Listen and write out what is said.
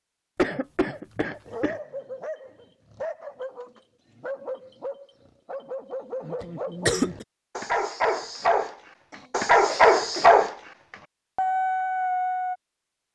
(no speech)